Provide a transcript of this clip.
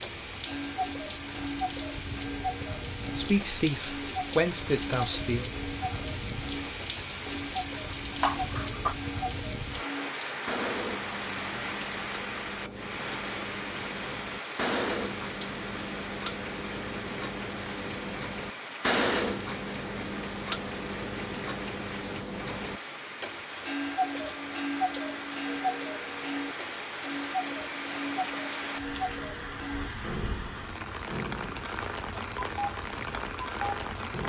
Sweet thief, whence didst thou steal?